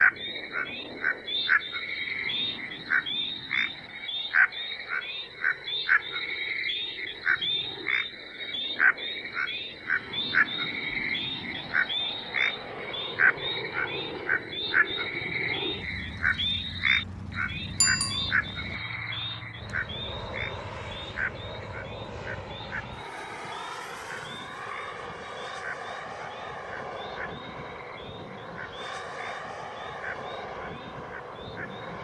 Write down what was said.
(no speech)